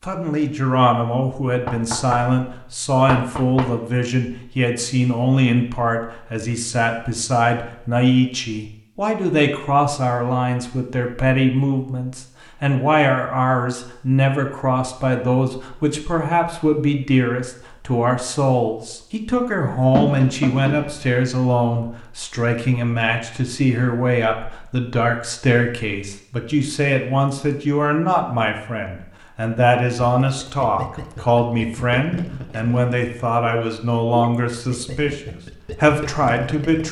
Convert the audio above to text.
Suddenly Geronimo, who had been silent, saw in full the vision he had seen only in part as he sat beside Naichi. Why do they cross our lines with their petty movements? And why are ours never crossed by those which perhaps would be dearest to our souls? He took her home, and she went upstairs alone, striking a match to see her way up the dark staircase. But you say at once that you are not my friend, and that is honest talk. Called me friend, and when they thought I was no longer suspicious, have tried to betray